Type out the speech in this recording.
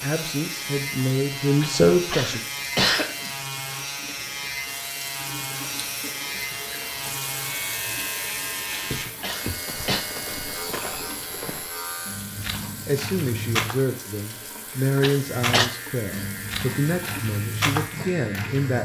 Absence had made him so precious. As soon as she observed them, Marian's eyes quailed, but the next moment she looked again in that